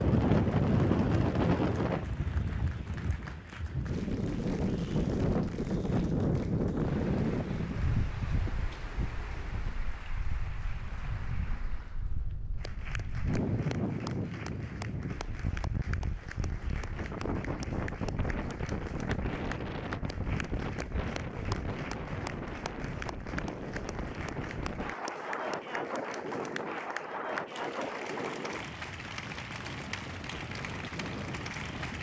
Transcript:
(no speech)